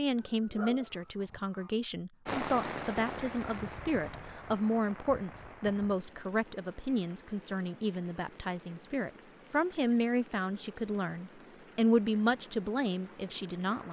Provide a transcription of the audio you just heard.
man came to minister to his congregation who thought the baptism of the Spirit of more importance than the most correct of opinions concerning even the baptizing Spirit. From him Mary found she could learn, and would be much to blame if she did not learn.